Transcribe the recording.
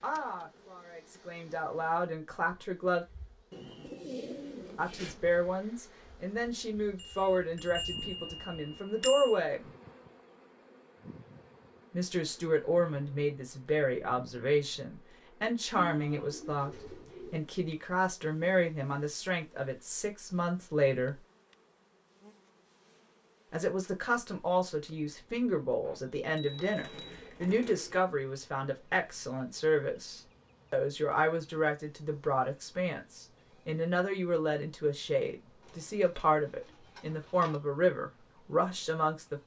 "Ah!" Clara exclaimed out loud, and clapped her glove at his bare ones, and then she moved forward and directed people to come in from the doorway. Mr. Stuart Ormond made this very observation, and charming it was thought, and Kitty Craster married him on the strength of it 6 months later. As it was the custom also to use finger bowls at the end of dinner, the new discovery was found of excellent service. Your eye was directed to the broad expanse. In another you were led into a shade, to see a part of it, in the form of a river, rush amongst the